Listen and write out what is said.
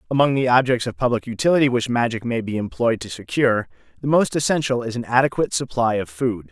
Among the objects of public utility which magic may be employed to secure, the most essential is an adequate supply of food.